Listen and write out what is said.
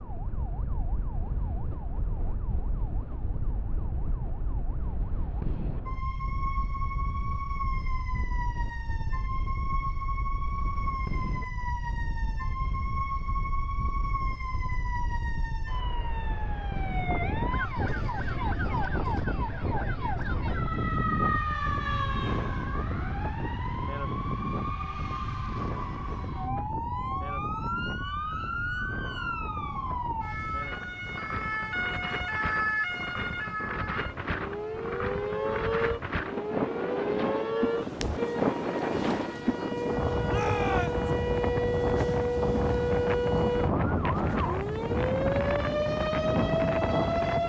(no speech)